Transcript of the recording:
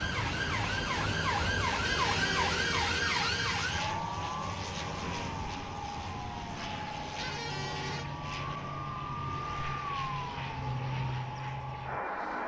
(no speech)